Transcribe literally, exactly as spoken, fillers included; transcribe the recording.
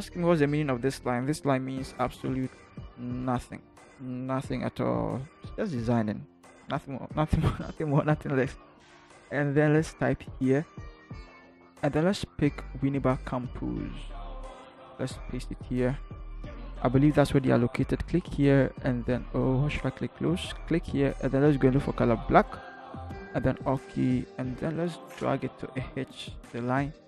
Asking what's the meaning of this line? This line means absolute nothing, nothing at all. It's just designing, nothing more, nothing more, nothing more, nothing less. And then let's type here, and then let's pick Winneba Campus. Let's paste it here. I believe that's where they are located. Click here, and then oh, what should I click? Close. Click here, and then let's go and look for color black, and then okay, and then let's drag it to a H the line.